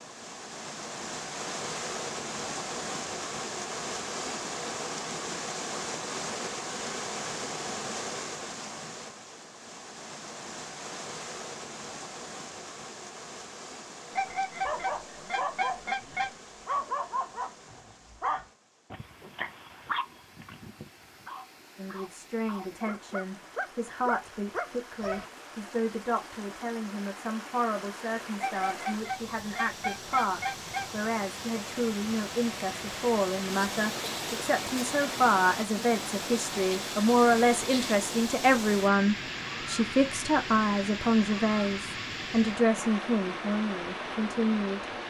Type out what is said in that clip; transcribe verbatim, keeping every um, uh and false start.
With strained attention, his heart beat quickly, as though the doctor were telling him of some horrible circumstance in which he had an active part, whereas he had truly no interest at all in the matter, except in so far as events of history are more or less interesting to everyone. She fixed her eyes upon Gervaise, and addressing him only, continued,